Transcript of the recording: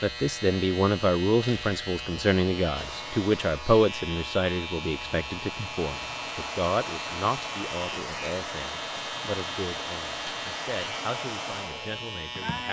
Let this then be one of our rules and principles concerning the gods, to which our poets and reciters will be expected to conform, that God is not the author of all things, but of good only. Instead, how shall we find a gentle nature